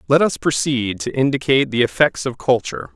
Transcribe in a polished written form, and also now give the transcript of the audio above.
Let us proceed to indicate the effects of culture.